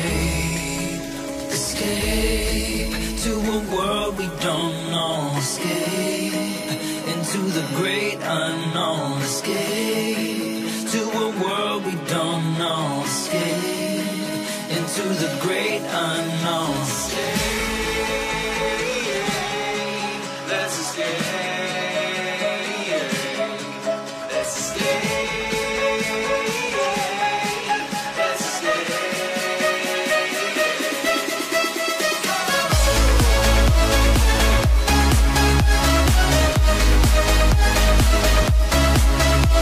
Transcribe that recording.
Escape to a world we don't know. Escape into the great unknown. Escape to a world we don't know. Escape into the great unknown. Escape, let's escape. Let's escape. Let's escape.